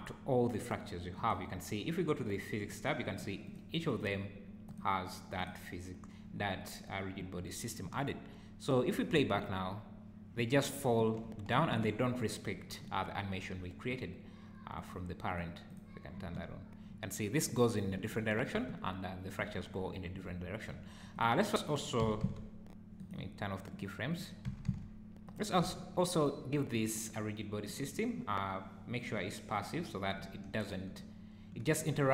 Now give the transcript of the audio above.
to all the fractures you have. You can see, if we go to the physics tab, you can see each of them has that rigid body system added. So if we play back now, they just fall down and they don't respect the animation we created from the parent. We can turn that on and see this goes in a different direction, and the fractures go in a different direction. Let's also, let me turn off the keyframes. Let's also give this a rigid body system. Make sure it's passive so that it just interrupts